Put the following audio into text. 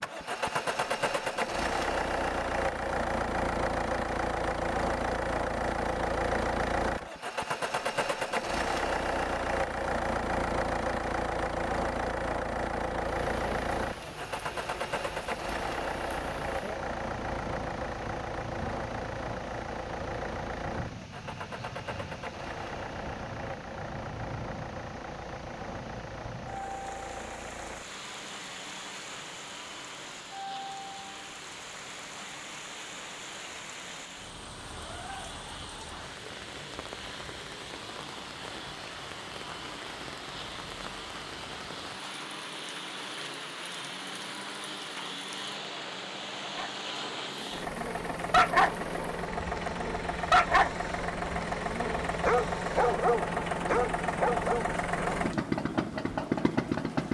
(no speech)